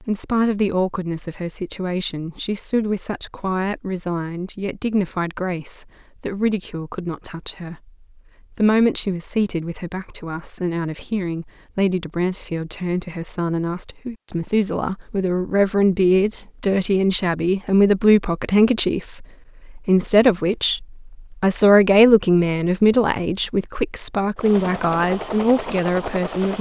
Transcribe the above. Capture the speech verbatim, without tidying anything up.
In spite of the awkwardness of her situation, she stood with such quiet, resigned, yet dignified grace, that ridicule could not touch her. The moment she was seated with her back to us, and out of hearing, Lady de Brantefield turned to her son and asked who was Methuselah, with a reverend beard, dirty and shabby, and with a blue pocket handkerchief. Instead of which, I saw a gay-looking man of middle age, with quick sparkling black eyes, and altogether a person of